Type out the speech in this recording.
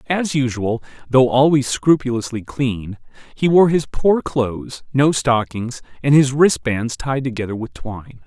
As usual, though always scrupulously clean, he wore his poor clothes, no stockings, and his wristbands tied together with twine.